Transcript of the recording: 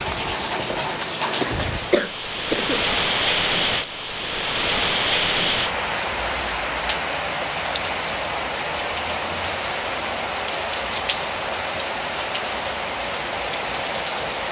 (no speech)